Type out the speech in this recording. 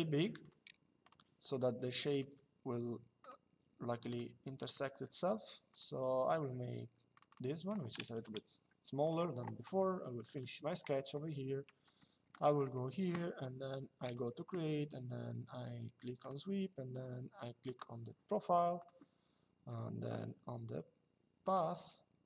big so that the shape will luckily intersect itself. So I will make this one, which is a little bit smaller than before. I will finish my sketch over here. I will go here and then I go to create, and then I click on sweep, and then I click on the profile, and then on the path